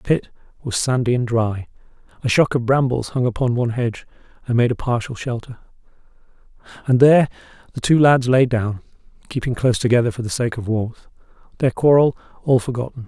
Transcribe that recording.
pit was sandy and dry. A shock of brambles hung upon one hedge and made a partial shelter. And there the two lads lay down, keeping close together for the sake of warmth, their quarrel all forgotten.